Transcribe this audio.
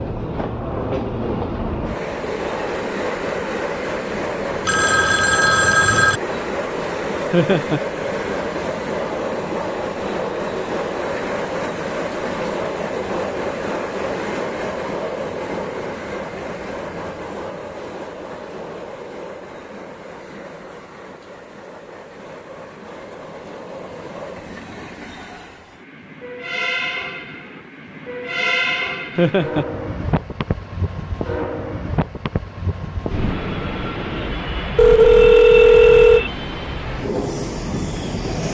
(no speech)